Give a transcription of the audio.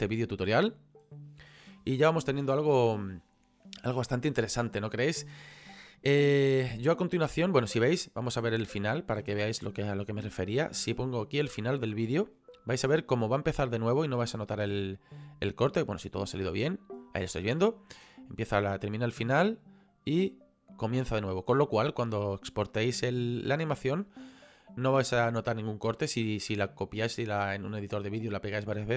este vídeo tutorial. Y ya vamos teniendo algo bastante interesante, ¿no creéis? Yo a continuación, bueno, si veis, vamos a ver el final para que veáis a lo que me refería. Si pongo aquí el final del vídeo, vais a ver cómo va a empezar de nuevo y no vais a notar el corte. Bueno, si todo ha salido bien, ahí lo estáis viendo. Termina el final y comienza de nuevo. Con lo cual, cuando exportéis la animación, no vais a notar ningún corte. Si la copiáis en un editor de vídeo y la pegáis varias veces,